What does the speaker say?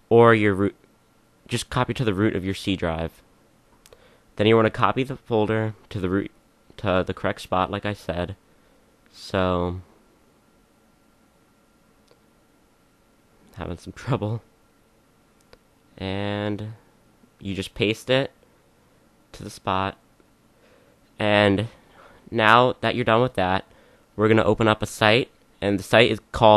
or your root, just copy to the root of your C drive. Then you want to copy the folder to the root, to the correct spot, like I said. So, having some trouble. And you just paste it to the spot. And now that you're done with that, we're going to open up a site, and the site is called